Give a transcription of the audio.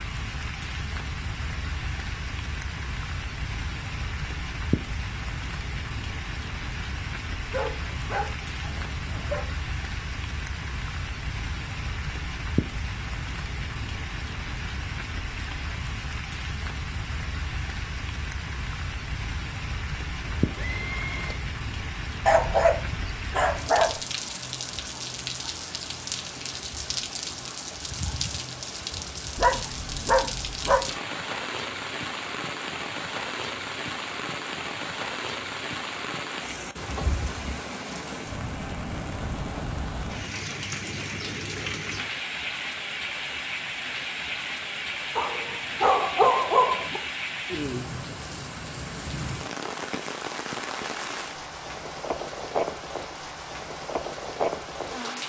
(no speech)